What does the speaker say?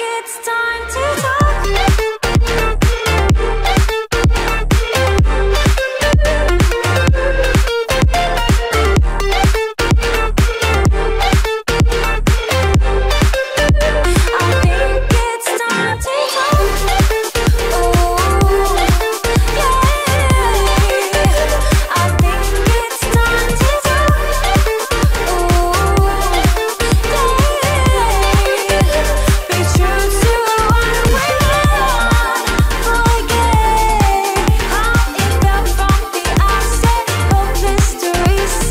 It's time to talk.